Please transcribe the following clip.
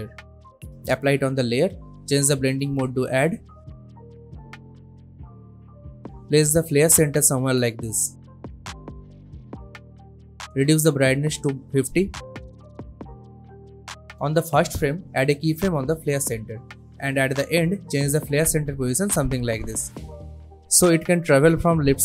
Apply it on the layer. Change the blending mode to add. Place the flare center somewhere like this. Reduce the brightness to 50. On the first frame, add a keyframe on the flare center, and at the end, change the flare center position something like this, so it can travel from left